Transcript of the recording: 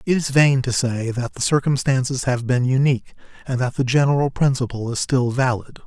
It is vain to say that the circumstances have been unique and that the general principle is still valid.